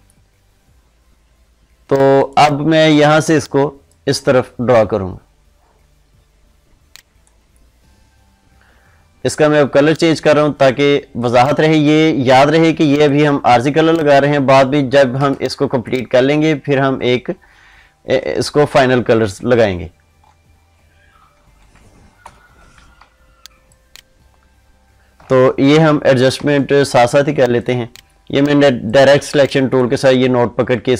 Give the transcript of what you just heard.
तो अब मैं यहां से इसको इस तरफ ड्रॉ करूंगा। इसका मैं अब कलर चेंज कर रहा हूं ताकि वजाहत रहे, ये याद रहे कि ये अभी हम आरजी कलर लगा रहे हैं, बाद में जब हम इसको कंप्लीट कर लेंगे फिर हम इसको फाइनल कलर्स लगाएंगे। तो ये हम एडजस्टमेंट साथ साथ ही कर लेते हैं। ये मैंने डायरेक्ट सिलेक्शन टूल के साथ ये नोट पकड़ के